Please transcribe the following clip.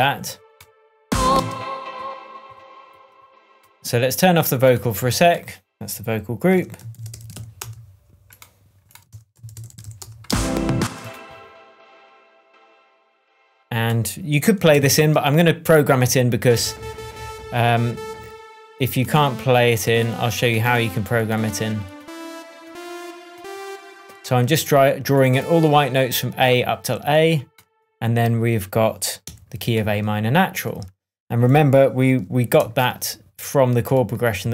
that. So let's turn off the vocal for a sec. That's the vocal group. And you could play this in, but I'm going to program it in because if you can't play it in, I'll show you how you can program it in. So I'm just drawing in all the white notes from A up till A, and then we've got the key of A minor natural. And remember, we got that from the chord progression